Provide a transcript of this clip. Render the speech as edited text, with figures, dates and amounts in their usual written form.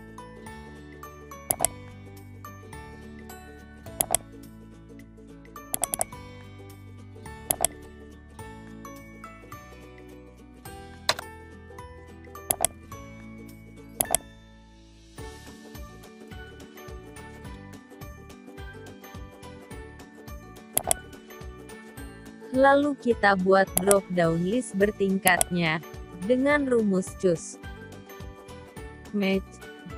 Lalu kita buat drop down list bertingkatnya dengan rumus cus match